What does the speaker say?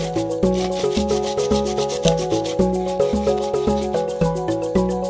(no speech)